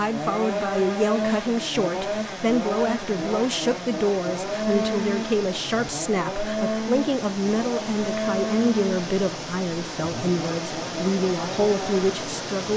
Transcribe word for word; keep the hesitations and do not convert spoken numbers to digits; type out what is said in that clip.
followed by a yell cut him short. Then blow after blow shook the doors, until there came a sharp snap, a clinking of metal, and the triangular bit of iron fell inwards, leaving a hole through which struggled